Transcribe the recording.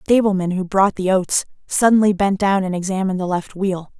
stableman who brought the oats suddenly bent down and examined the left wheel.